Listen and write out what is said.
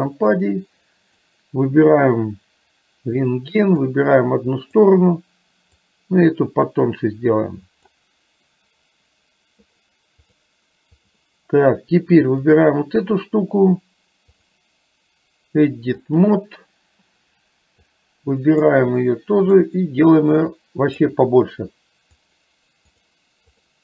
компании. Выбираем рентген, выбираем одну сторону. Мы эту потоньше сделаем. Так, теперь выбираем вот эту штуку. Edit Mode. Выбираем ее тоже и делаем ее вообще побольше.